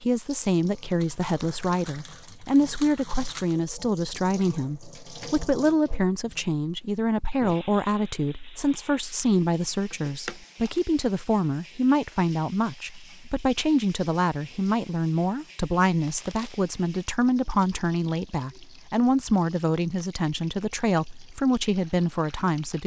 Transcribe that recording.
He is the same that carries the headless rider, and this weird equestrian is still bestriding him, with but little appearance of change, either in apparel or attitude, since first seen by the searchers. By keeping to the former he might find out much, but by changing to the latter he might learn more? To blindness the backwoodsman determined upon turning late back, and once more devoting his attention to the trail from which he had been for a time seduced.